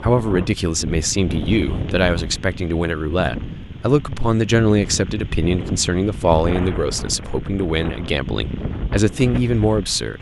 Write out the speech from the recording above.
However ridiculous it may seem to you that I was expecting to win at roulette, I look upon the generally accepted opinion concerning the folly and the grossness of hoping to win at gambling as a thing even more absurd.